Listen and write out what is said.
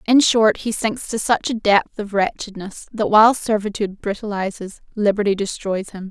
In short, he sinks to such a depth of wretchedness that while servitude brutalizes, liberty destroys him.